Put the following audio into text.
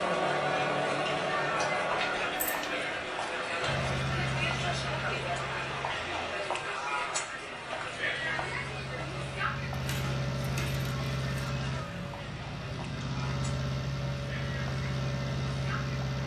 (no speech)